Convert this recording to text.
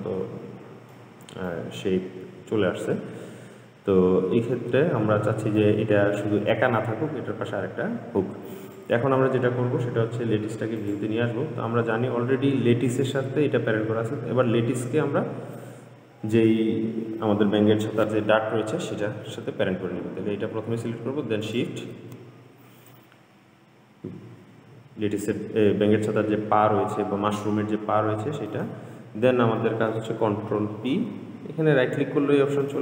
তো শেপ চলে আসছে। তো এই ক্ষেত্রে আমরা চাচ্ছি যে এটা শুধু একা না থাকুক, এটার পাশে আরেকটা হোক। এখন আমরা যেটা করব সেটা হচ্ছে লেটিসটাকে ভিউতে নিয়ে আসবো। তো আমরা জানি অলরেডি লেটিসের সাথে এটা প্যারেন্ট করা আছে। এবার লেটিসকে আমরা যেই আমাদের ব্যাঙ্গের সাথে যে ডাট রয়েছে সেটার সাথে প্যারেন্ট করে নেব। তাহলে এটা প্রথমে সিলেক্ট করব, দেন শিফট, লেটিসের ব্যাঙ্গের সাথে যে পা রয়েছে বা মাশরুমের যে পা রয়েছে সেটা, দেন আমাদের কাজ হচ্ছে কন্ট্রোল পি, এখানে রাইট ক্লিক করলে এই অপশন